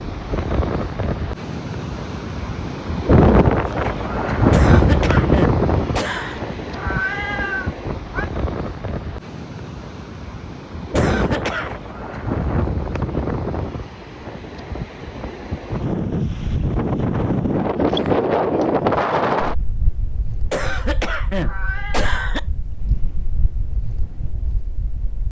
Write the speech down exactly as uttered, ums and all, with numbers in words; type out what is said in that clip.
(no speech)